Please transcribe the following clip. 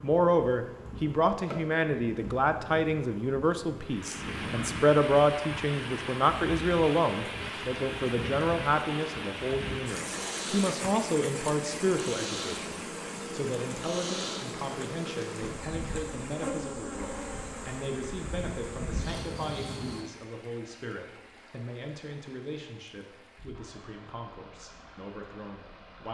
Moreover, he brought to humanity the glad tidings of universal peace, and spread abroad teachings which were not for Israel alone, but for the general happiness of the whole human race. He must also impart spiritual education, so that intelligence and comprehension may penetrate the metaphysical world, and may receive benefit from the sanctifying use of the Holy Spirit, and may enter into relationship with the Supreme Concourse, and overthrow him.